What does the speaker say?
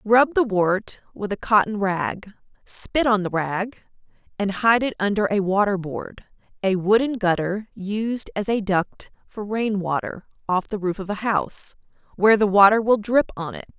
Rub the wart with a cotton rag, spit on the rag, and hide it under a water board, a wooden gutter used as a duct for rainwater off the roof of a house, where the water will drip on it.